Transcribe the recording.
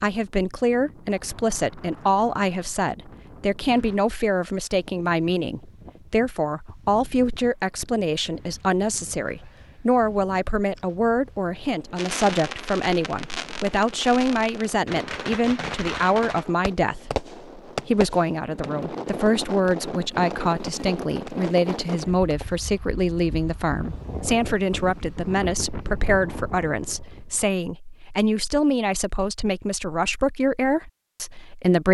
I have been clear and explicit in all I have said. There can be no fear of mistaking my meaning. Therefore, all future explanation is unnecessary, nor will I permit a word or a hint on the subject from anyone, without showing my resentment, even to the hour of my death." He was going out of the room. The first words which I caught distinctly related to his motive for secretly leaving the farm. Sanford interrupted the menace prepared for utterance, saying, "And you still mean, I suppose, to make Mr. Rushbrook your heir?" In the